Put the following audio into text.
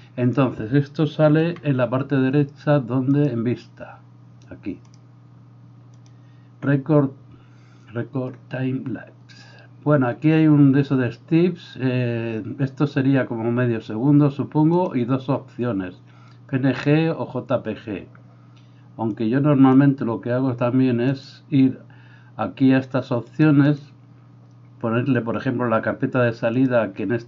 Entonces esto sale en la parte derecha, donde en vista, aquí, record time lapse. Bueno, aquí hay un de esos de tips, esto sería como medio segundo supongo, y dos opciones, PNG o JPG. Aunque yo normalmente lo que hago también es ir aquí a estas opciones, ponerle por ejemplo la carpeta de salida, que en